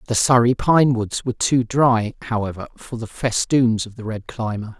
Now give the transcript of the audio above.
The Surrey pine woods were too dry, however, for the festoons of the red climber.